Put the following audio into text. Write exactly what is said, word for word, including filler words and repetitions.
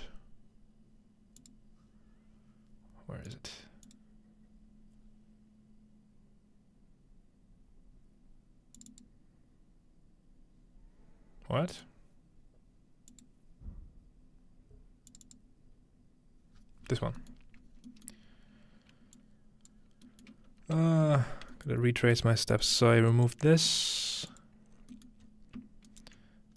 Where is it? What? This one. Uh, gotta retrace my steps. So I removed this.